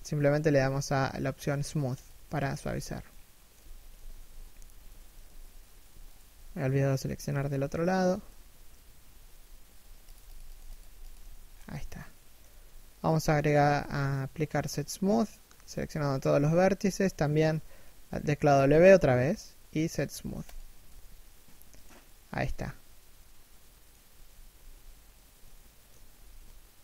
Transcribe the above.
simplemente le damos a la opción Smooth para suavizar. Me he olvidado seleccionar del otro lado. Ahí está. Vamos a aplicar Set Smooth, seleccionando todos los vértices, también al teclado W otra vez y Set Smooth. Ahí está.